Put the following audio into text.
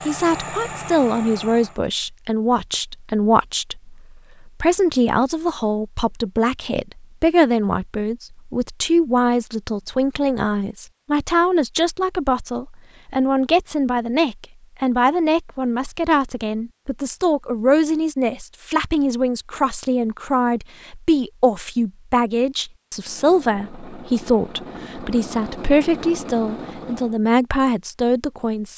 He sat quite still on his rose-bush and watched and watched. Presently out of the hole popped a black head, bigger than Whitebird's, with 2 wise little twinkling eyes. "My town is just like a bottle, and one gets in by the neck, and by the neck one must get out again." But the Stork arose in his nest, flapping his wings crossly, and cried, "Be off, you baggage!" "Of silver," he thought, but he sat perfectly still until the Magpie had stowed the coins